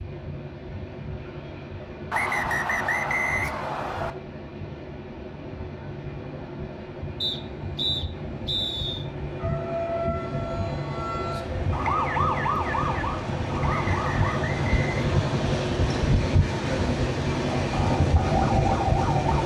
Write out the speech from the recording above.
(no speech)